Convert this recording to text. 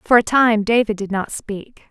For a time David did not speak.